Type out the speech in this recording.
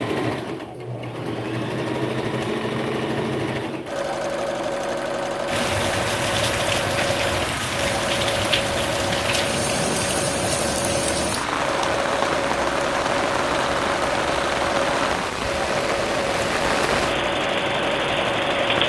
(no speech)